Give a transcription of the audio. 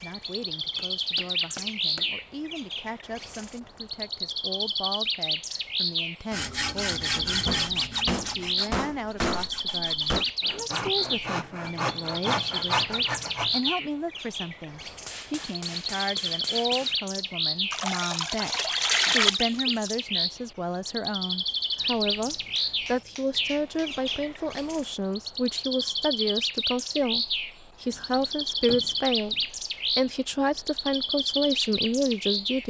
not waiting to close the door behind him or even to catch up something to protect his old bald head from the intense cold of the winter night. She ran out across the garden. "Come upstairs with me for a minute, Lloyd," she whispered, "and help me look for something." She came in charge of an old colored woman, Mom Beck, who had been her mother's nurse as well as her own. However, that he was charged by painful emotions which he was studious to conceal. His health and spirits failed, and he tried to find consolation in religious duties.